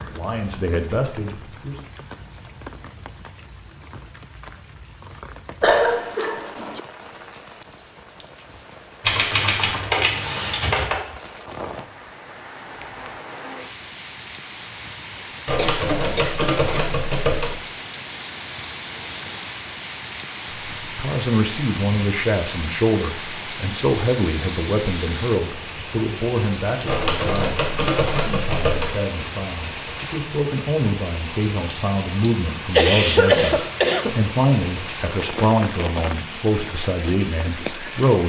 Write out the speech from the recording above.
lines they had bested. Tarzan received one of the shafts in the shoulder, and so heavily had the weapon been hurled that it bore him backwards to the ground. It was broken only by an occasional sound of movement from the outer darkness, and finally, after sprawling for a moment close beside the ape-man, rose